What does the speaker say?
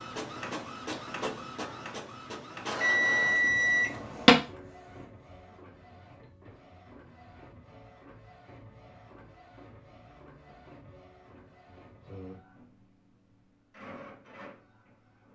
Mm.